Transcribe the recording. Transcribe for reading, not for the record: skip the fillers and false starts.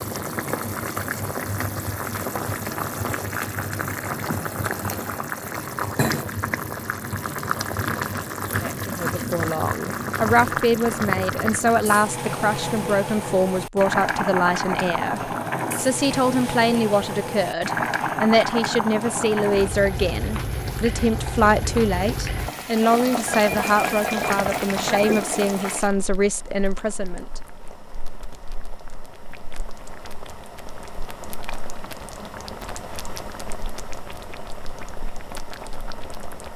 Before long, a rough bed was made, and so at last the crushed and broken form was brought up to the light and air. Sissy told him plainly what had occurred, and that he should never see Louisa again, but attempt flight too late, in longing to save the heartbroken father from the shame of seeing his son's arrest and imprisonment.